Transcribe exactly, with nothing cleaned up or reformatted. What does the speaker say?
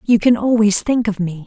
You can always think of me.